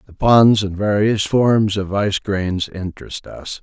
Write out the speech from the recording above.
The ponds and various forms of ice grains interest us.